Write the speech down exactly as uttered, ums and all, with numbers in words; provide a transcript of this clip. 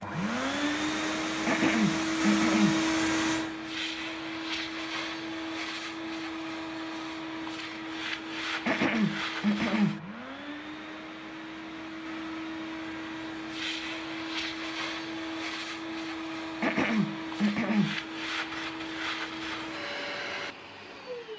(no speech)